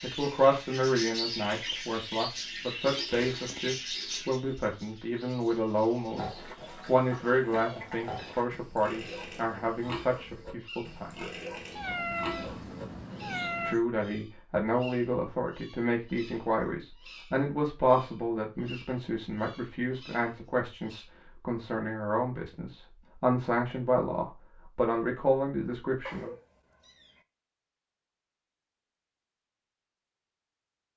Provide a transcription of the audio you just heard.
It will cross the meridian at night or slush, but such days as this will be pleasant even with a low moon. One is very glad to think the Crozier party are having such a peaceful time. True that he had no legal authority to make these inquiries, and it was possible that Mrs. Bensusan might refuse to answer questions concerning her own business, unsanctioned by law, but on recalling the description of